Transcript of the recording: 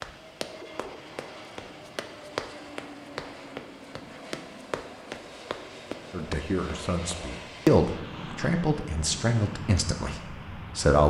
To hear her son speak. Killed, trampled, and strangled instantly, said Ali.